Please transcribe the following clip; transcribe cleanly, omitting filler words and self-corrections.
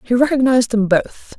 He recognized them both.